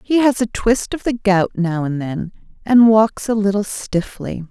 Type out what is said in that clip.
He has a twist of the gout now and then, and walks a little stiffly.